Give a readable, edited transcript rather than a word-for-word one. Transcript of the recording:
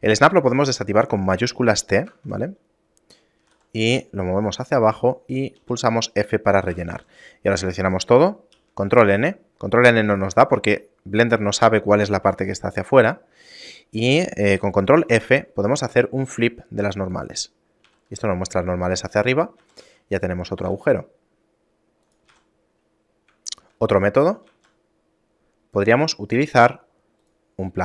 El snap lo podemos desactivar con mayúsculas T, ¿vale? Y lo movemos hacia abajo y pulsamos F para rellenar. Y ahora seleccionamos todo, control N. Control N no nos da porque Blender no sabe cuál es la parte que está hacia afuera. Y con control F podemos hacer un flip de las normales. Y esto nos muestra las normales hacia arriba. Ya tenemos otro agujero. Otro método. Podríamos utilizar un plano.